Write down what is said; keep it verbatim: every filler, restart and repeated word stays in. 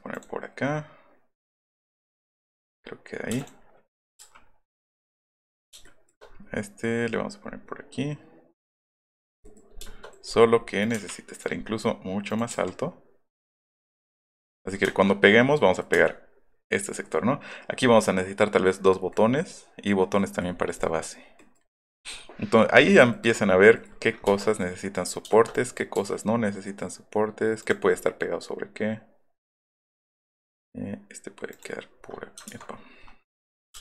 Poner por acá. Creo que ahí. Este le vamos a poner por aquí. Solo que necesita estar incluso mucho más alto. Así que cuando peguemos vamos a pegar este sector, ¿no? Aquí vamos a necesitar tal vez dos botones y botones también para esta base. Entonces ahí ya empiezan a ver qué cosas necesitan soportes, qué cosas no necesitan soportes, qué puede estar pegado sobre qué. Este puede quedar por aquí.